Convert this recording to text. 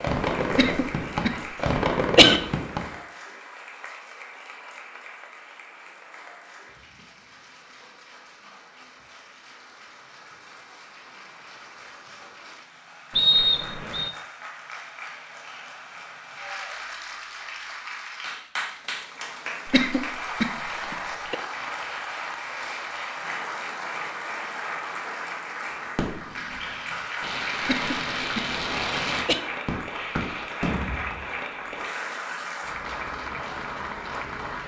(no speech)